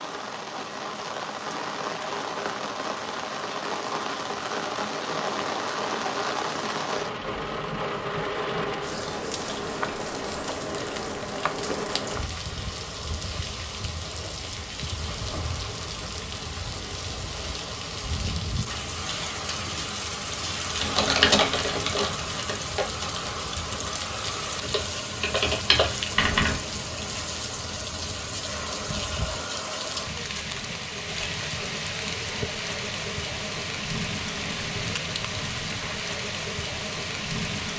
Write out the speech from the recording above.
(no speech)